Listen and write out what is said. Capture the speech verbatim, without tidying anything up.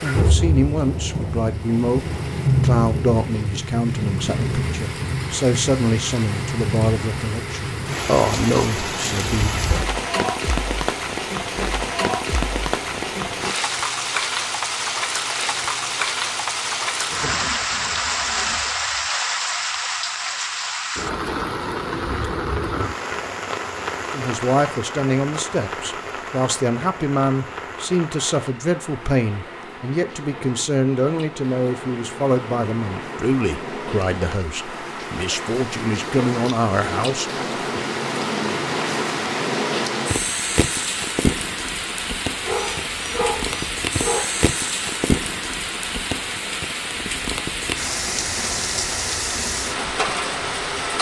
I've seen him once, replied Grimaud, a cloud darkening his countenance at the picture, so suddenly summoned to the bar of recollection. "Oh, no," said he. His wife was standing on the steps, whilst the unhappy man seemed to suffer dreadful pain, and yet to be concerned only to know if he was followed by the monk. "Truly," cried the host, "misfortune is coming on our house."